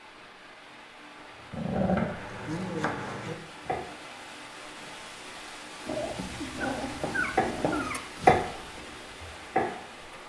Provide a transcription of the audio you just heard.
(no speech)